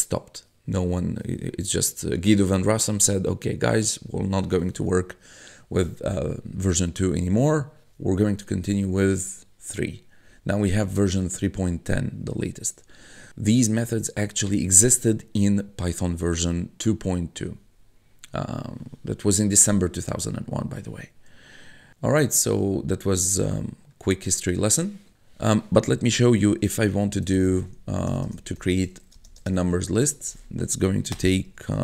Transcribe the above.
stopped. No one, it's just Guido van Rossum said, okay guys, we're not going to work with version 2 anymore. We're going to continue with 3. Now we have version 3.10, the latest. These methods actually existed in Python version 2.2. That was in December 2001, by the way. All right, so that was a quick history lesson. But let me show you if I want to do, to create a numbers list. That's going to take